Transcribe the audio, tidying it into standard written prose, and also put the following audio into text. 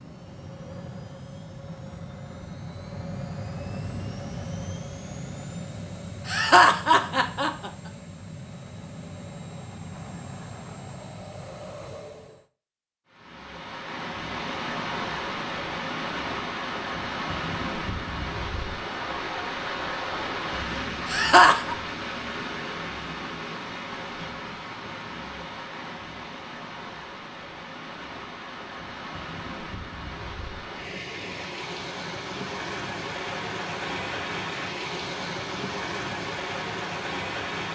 (no speech)